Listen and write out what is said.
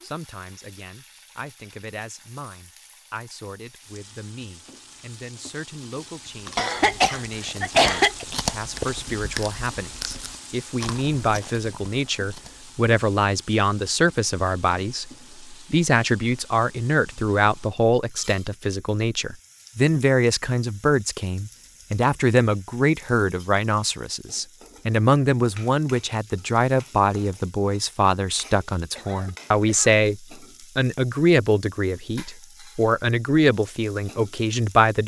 Sometimes, again, I think of it as mine. I sort it with the me, and then certain local changes and determinations pass for spiritual happenings. If we mean by physical nature whatever lies beyond the surface of our bodies, these attributes are inert throughout the whole extent of physical nature. Then various kinds of birds came, and after them a great herd of rhinoceroses. And among them was one which had the dried-up body of the boy's father stuck on its horn. How we say, an agreeable degree of heat, or an agreeable feeling occasioned by the